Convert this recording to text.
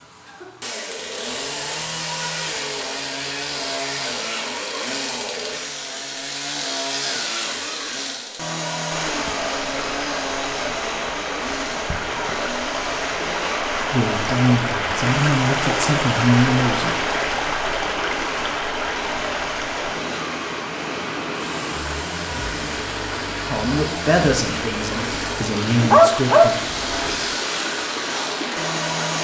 Lentamente, secondo me forse fatemi nervoso. Oh no, that doesn't phase him, because he leans quickly.